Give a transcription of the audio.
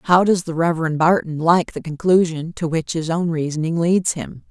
How does the Reverend Barton like the conclusion to which his own reasoning leads him?